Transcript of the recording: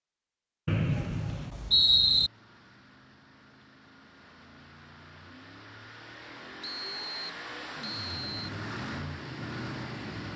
(no speech)